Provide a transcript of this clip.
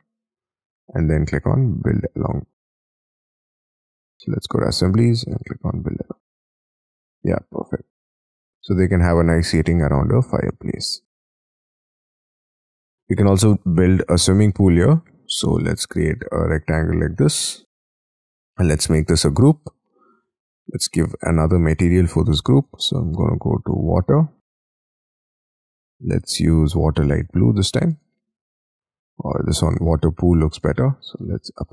and then click on build along. So let's go to assemblies and click on build along. Yeah, perfect. So they can have a nice seating around a fireplace. You can also build a swimming pool here. So let's create a rectangle like this. And let's make this a group. Let's give another material for this group. So I'm going to go to water. Let's use water light blue this time. Or this one, water pool looks better. So let's